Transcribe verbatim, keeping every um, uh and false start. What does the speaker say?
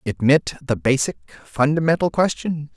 Admit the basic, fundamental question?